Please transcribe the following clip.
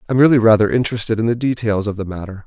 I'm really rather interested in the details of the matter.